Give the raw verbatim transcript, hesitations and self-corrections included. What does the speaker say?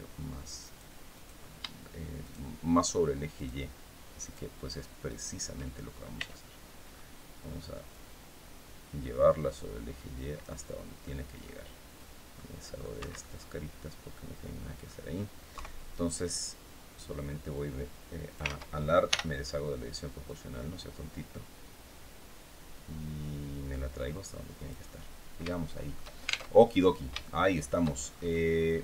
más, eh, más sobre el eje Y. Así que pues es precisamente lo que vamos a hacer. Vamos a llevarla sobre el eje Y hasta donde tiene que llegar. Les hago de estas caritas porque no tienen nada que hacer ahí. Entonces solamente voy eh, a alar, me deshago de la división proporcional, no sea tontito, y me la traigo hasta donde tiene que estar, digamos ahí. Okidoki, ahí estamos. Eh,